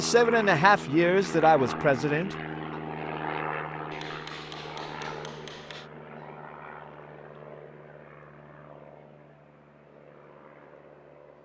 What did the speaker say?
7.5 years that I was president.